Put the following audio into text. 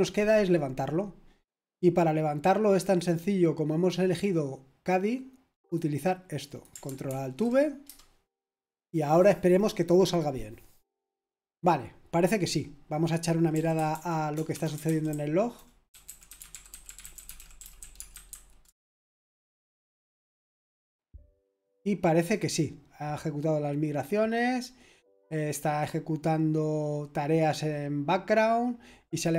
nos queda es levantarlo. Y para levantarlo es tan sencillo como hemos elegido Caddy, utilizar esto. Control Alt V. Y ahora esperemos que todo salga bien. Vale, parece que sí. Vamos a echar una mirada a lo que está sucediendo en el log. Y parece que sí. Ha ejecutado las migraciones. Está ejecutando tareas en background. Y se ha